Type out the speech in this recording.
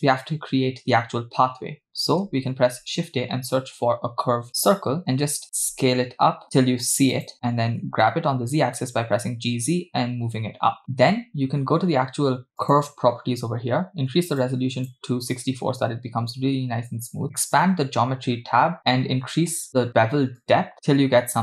we have to create the actual pathway. So we can press Shift-A and search for a curved circle and just scale it up till you see it, and then grab it on the Z-axis by pressing GZ and moving it up. Then you can go to the actual curve properties over here, increase the resolution to 64 so that it becomes really nice and smooth, expand the geometry tab and increase the bevel depth till you get some